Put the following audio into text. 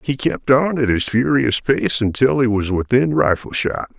He kept on at his furious pace until he was within rifle shot.